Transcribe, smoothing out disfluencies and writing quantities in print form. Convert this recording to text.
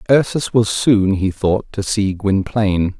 Ursus was soon, he thought, to see Gwynplaine.